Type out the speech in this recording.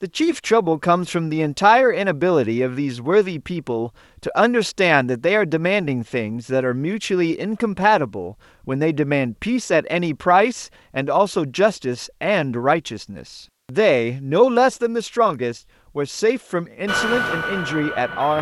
The chief trouble comes from the entire inability of these worthy people to understand that they are demanding things that are mutually incompatible when they demand peace at any price and also justice and righteousness. They, no less than the strongest, were safe from insolence and injury at our